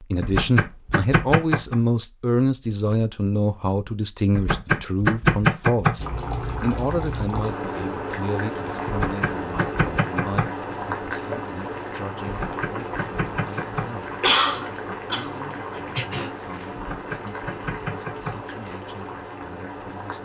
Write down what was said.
In addition, I had always a most earnest desire to know how to distinguish the true from the false, in order that I might be able clearly to discriminate the right from the wrong, and proceed in judging appropriately for myself, even where the clear signs of existence composed of such a nature as I had always